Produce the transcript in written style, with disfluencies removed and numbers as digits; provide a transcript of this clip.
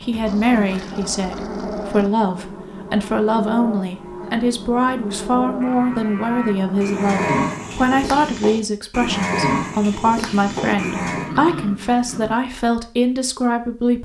He had married, he said, for love, and for love only, and his bride was far more than worthy of his love. When I thought of these expressions on the part of my friend, I confess that I felt indescribably